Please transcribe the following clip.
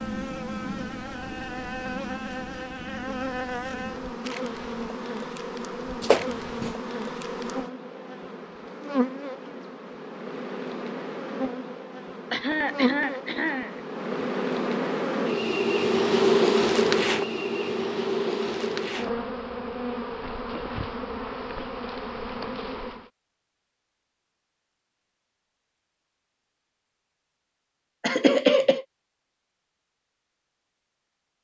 (no speech)